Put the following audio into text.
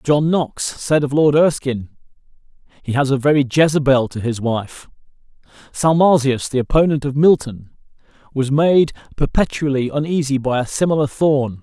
John Knox said of Lord Erskine, "He has a very Jezebel to his wife." Salmasius, the opponent of Milton, was made perpetually uneasy by a similar thorn,